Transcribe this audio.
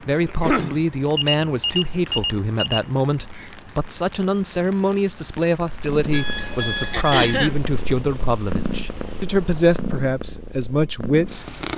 Very possibly the old man was too hateful to him at that moment, but such an unceremonious display of hostility was a surprise even to Fyodor Pavlovitch. Her possessed perhaps as much wit